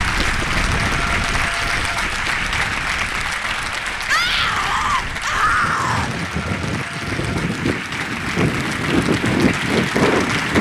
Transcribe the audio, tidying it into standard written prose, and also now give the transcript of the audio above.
(no speech)